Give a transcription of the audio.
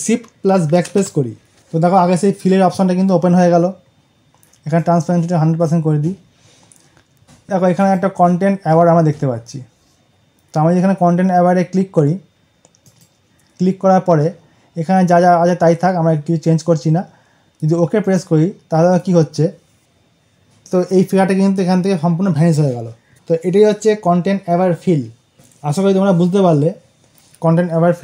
Shift plus backspace করি তো দেখো আগে সেই ফিলের অপশানটা কিন্তু ওপেন হয়ে গেল। এখানে ট্রান্সপারেন্সিটা 100% করে দিই। দেখো এখানে একটা কন্টেন্ট অ্যাওয়ার্ড আমরা দেখতে পাচ্ছি। তো আমি এখানে কন্টেন্ট অ্যাওয়ার্ডে ক্লিক করি, ক্লিক করার পরে এখানে যা যা আছে তাই থাক, আমরা কিছু চেঞ্জ করছি না। যদি ওকে প্রেস করি তাহলে কি হচ্ছে, তো এই ফিগারটা কিন্তু এখান থেকে সম্পূর্ণ ভ্যানিশ হয়ে গেল। তো এটাই হচ্ছে কন্টেন্ট অ্যাওয়ার্ড ফিল। আশা করি তোমরা বুঝতে পারলে কন্টেন্ট অ্যাওয়ার্ড